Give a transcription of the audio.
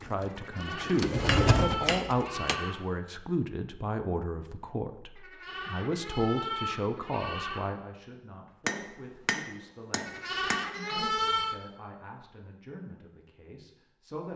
tried to come too, but all outsiders were excluded by order of the court. I was told to show cause why I should not forthwith produce the letter, that I asked an adjournment of the case so that